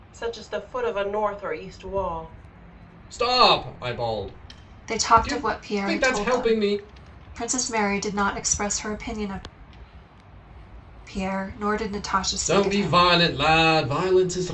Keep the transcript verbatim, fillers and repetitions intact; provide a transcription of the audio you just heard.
Such as the foot of a north or east wall. Stop! I bawled. They talked Do of what Pierre think had told that's helping them. me? Princess Mary did not express her opinion of Pierre, nor did Natasha speak Don't be violent, lad. Violence is